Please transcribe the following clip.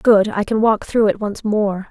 Good, I can walk through it once more.